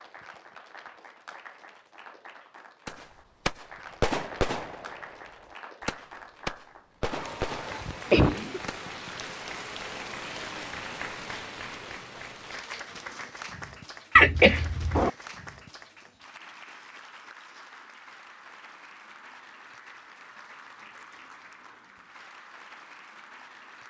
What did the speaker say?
(no speech)